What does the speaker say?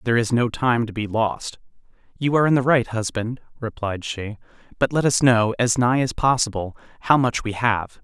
There is no time to be lost." "You are in the right, husband," replied she, "but let us know, as nigh as possible, how much we have,